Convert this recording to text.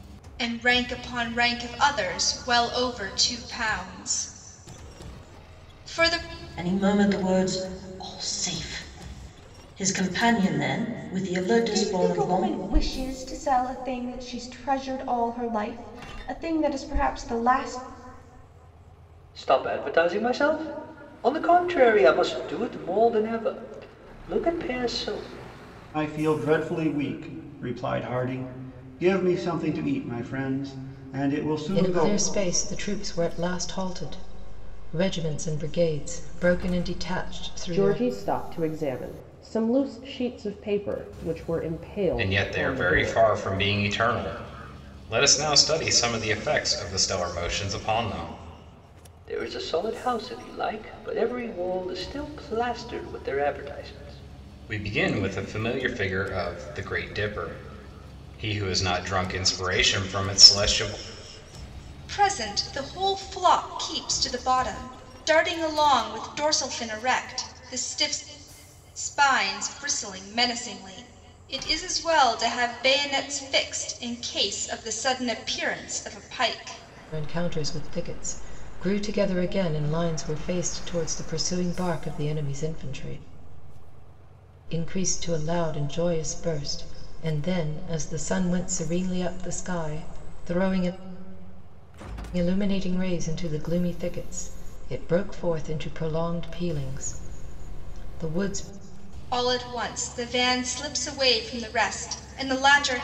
and rank upon rank of others well over 2 pounds. And he murmured the words, "All safe." His companion then, with the alertness born of long... Do you think a woman wishes to sell a thing that she's treasured all her life? A thing that is perhaps the last... Stop advertising myself? On the contrary, I must do it more than ever. Look at Pear's soap. I feel dreadfully weak, replied Hardy. Give me something to eat, my friends, and it will soon go. In a clear space, the troops were at last halted. Regiments and brigades, broken and detached through... Georgie stopped to examine some loose sheets of paper which were impaled. And yet they are very far from being eternal. Let us now study some of the effects of the stellar motions upon them. There is a solid house if you like, but every wall is still plastered with their advertisements. We begin with a familiar figure of the Great Dipper. He who has not drunk inspiration from its celestial... Present, the whole flock keeps to the bottom, darting along with dorsal fin erect, the stiff spines bristling menacingly. It is as well to have bayonets fixed in case of the sudden appearance of a pike. Encounters with thickets grew together again and lines were faced towards the pursuing bark of the enemy's infantry. Increased to a loud and joyous burst, and then, as the sun went serenely up the sky, throwing illuminating rays into the gloomy thickets, it broke forth into prolonged pealings. The woods... All at once the van slips away from the rest, and the latter